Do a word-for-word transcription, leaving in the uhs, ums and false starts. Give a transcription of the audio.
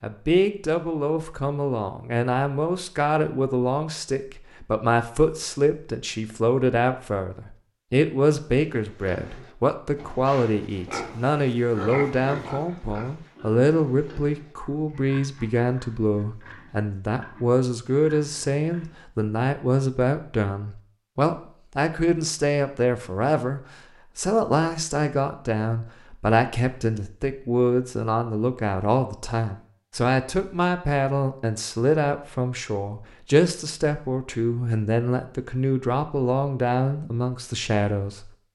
A big double loaf come along, and I most got it with a long stick, but my foot slipped and she floated out further. It was baker's bread, what the quality eats, none of your low-down corn pone. A little ripply, cool breeze began to blow, and that was as good as saying the night was about done. Well, I couldn't stay up there forever, so at last I got down, but I kept in the thick woods and on the lookout all the time. So I took my paddle and slid out from shore, just a step or two, and then let the canoe drop along down amongst the shadows.